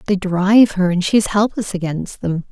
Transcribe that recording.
They drive her, and she's helpless against them.